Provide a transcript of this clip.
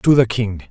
to the king.